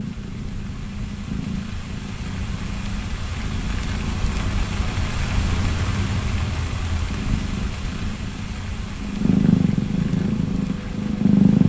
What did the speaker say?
(no speech)